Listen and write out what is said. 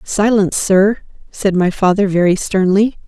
"Silence, sir," said my father very sternly.